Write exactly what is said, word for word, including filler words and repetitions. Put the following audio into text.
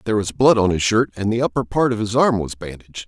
There was blood on his shirt, and the upper part of his arm was bandaged.